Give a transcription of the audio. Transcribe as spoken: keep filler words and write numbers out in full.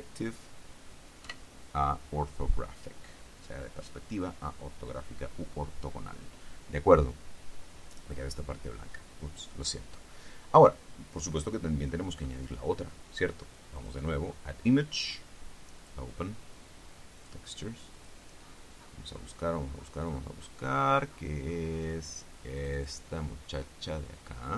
perspective a orthographic, o sea, de perspectiva a ortográfica u ortogonal. ¿De acuerdo? Me queda esta parte blanca. Ups, lo siento. Ahora, por supuesto que también tenemos que añadir la otra, ¿cierto? Vamos de nuevo, add image, open, textures. Vamos a buscar, vamos a buscar, vamos a buscar, que es esta muchacha de acá.